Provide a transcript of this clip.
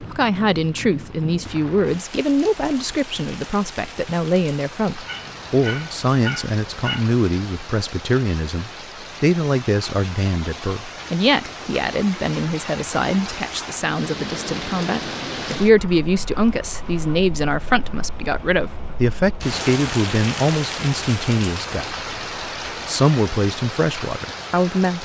Hawkeye had, in truth, in these few words, given no bad description of the prospect that now lay in their front. Or science and its continuity with Presbyterianism. Data like this are damned at birth. And yet, he added, bending his head aside to catch the sounds of the distant combat, if we are to be of use to Uncas, these knaves in our front must be got rid of. The effect is stated to have been almost instantaneous death. Some were placed in fresh water. How with the men?